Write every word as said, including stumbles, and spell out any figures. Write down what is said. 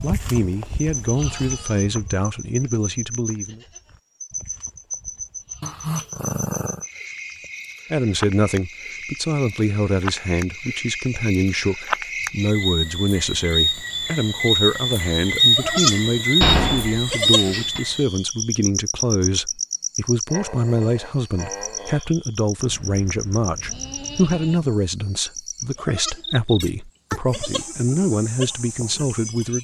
Like Mimi, he had gone through the phase of doubt and inability to believe in it. Adam said nothing, but silently held out his hand, which his companion shook. No words were necessary. Adam caught her other hand, and between them they drew her through the outer door which the servants were beginning to close. It was brought by my late husband, Captain Adolphus Ranger March, who had another residence, the Crest, Appleby, property, and no one has to be consulted with regard